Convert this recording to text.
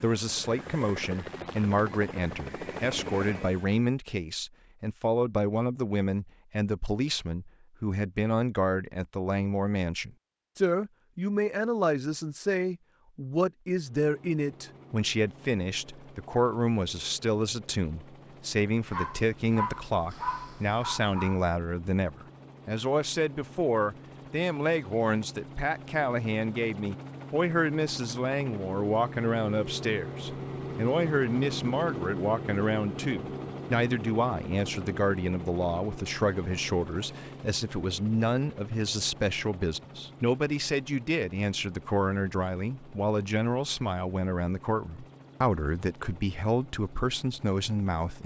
There was a slight commotion, and Margaret entered, escorted by Raymond Case, and followed by one of the women and the policeman who had been on guard at the Langmore mansion. "Sir, you may analyze this and say, what is there in it?" When she had finished, the courtroom was as still as a tomb, saving for the ticking of the clock, now sounding louder than ever. "As I said before, them leghorns that Pat Callahan gave me, I heard Mrs. Langmore walking around upstairs, and I heard Miss Margaret walking around too." "Neither do I," answered the guardian of the law with a shrug of his shoulders, as if it was none of his especial business. "Nobody said you did," answered the coroner dryly, while a general smile went around the courtroom. Powder that could be held to a person's nose and mouth